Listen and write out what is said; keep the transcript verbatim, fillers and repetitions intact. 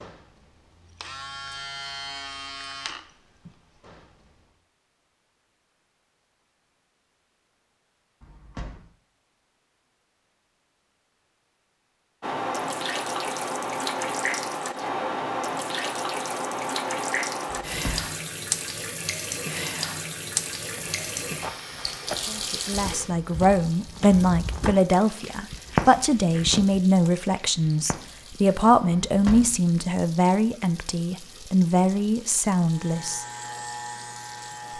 Less like Rome than like Philadelphia, but today she made no reflections. The apartment only seemed to her very empty and very soundless.